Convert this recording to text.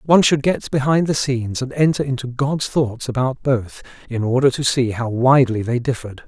One should get behind the scenes and enter into God's thoughts about both in order to see how widely they differed.